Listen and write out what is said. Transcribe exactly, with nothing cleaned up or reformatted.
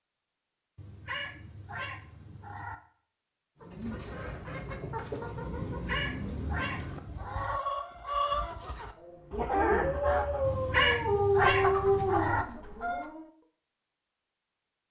(no speech)